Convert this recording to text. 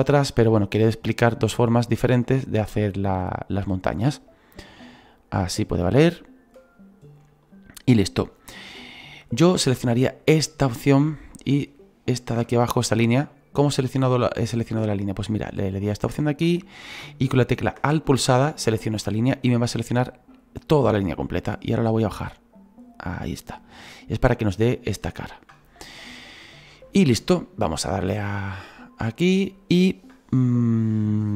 atrás, pero bueno, quería explicar dos formas diferentes de hacer las montañas. Así puede valer. Y listo. Yo seleccionaría esta opción y esta de aquí abajo, esta línea. ¿Cómo he seleccionado la línea? Pues mira, le di a esta opción de aquí y con la tecla Alt pulsada selecciono esta línea y me va a seleccionar toda la línea completa. Y ahora la voy a bajar. Ahí está. Es para que nos dé esta cara. Y listo. Vamos a darle aquí y